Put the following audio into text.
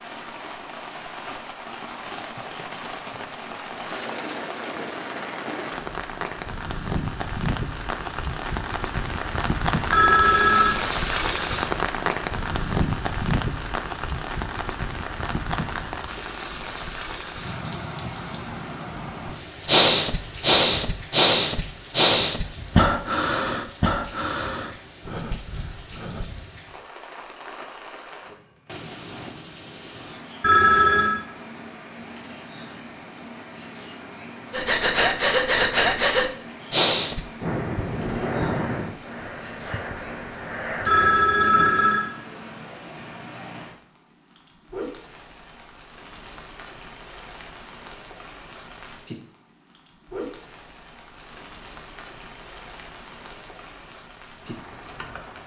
(no speech)